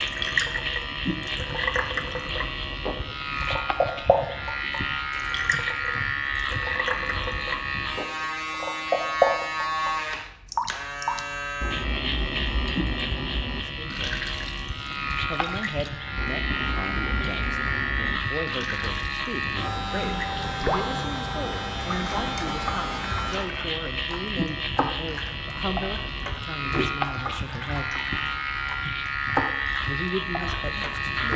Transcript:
Cover my head, neck, body, and legs, or hurt the horse's feet if he was afraid. Do as he was told, and inside he was hot, very poor and clean, and humble, trying to smile and shake her head. And he would do his utmost to